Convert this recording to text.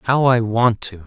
how I want to.